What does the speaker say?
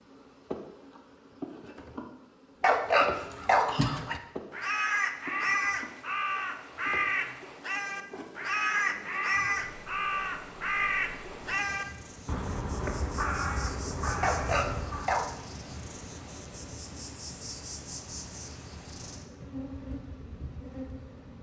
(no speech)